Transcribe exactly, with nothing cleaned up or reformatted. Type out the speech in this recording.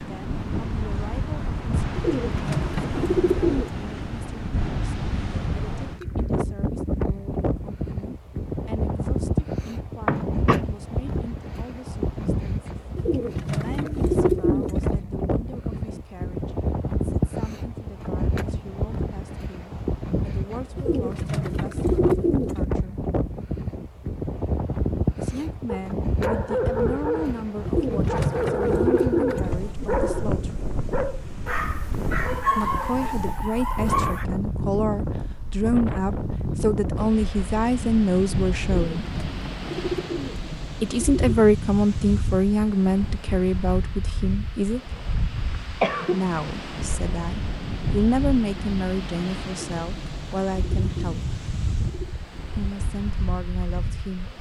McCoy had a great astrakhan collar drawn up so that only his eyes and nose were showing. It isn't a very common thing for a young man to carry about with him, is it? Now, said I, you'll never make a Mary Jane of yourself while I can help. He mustn't more than I loved him.